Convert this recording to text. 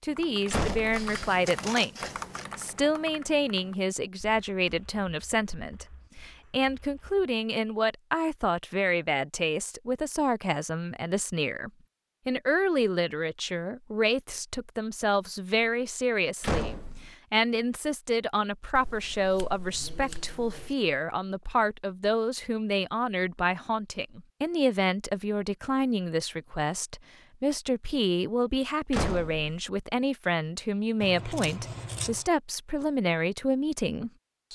To these, the Baron replied at length, still maintaining his exaggerated tone of sentiment, and concluding in what I thought very bad taste with a sarcasm and a sneer. In early literature, wraiths took themselves very seriously, and insisted on a proper show of respectful fear on the part of those whom they honored by haunting. In the event of your declining this request, Mr. P will be happy to arrange with any friend whom you may appoint the steps preliminary to a meeting.